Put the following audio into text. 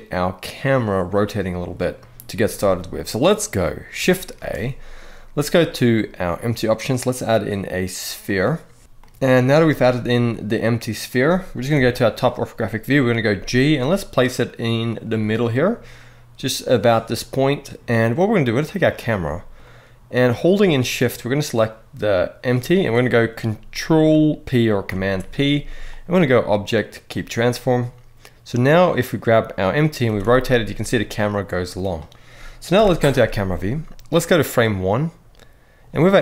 our camera rotating a little bit to get started with. So let's go Shift A. Let's go to our empty options. Let's add in a sphere. And now that we've added in the empty sphere, we're just going to go to our top orthographic view. We're going to go G and let's place it in the middle here, just about this point. And what we're going to do, we're going to take our camera and holding in Shift, we're going to select the empty and we're going to go Control P or Command P. And we're going to go Object, Keep Transform. So now if we grab our empty and we rotate it, you can see the camera goes along. So now let's go into our camera view. Let's go to frame 1. And with our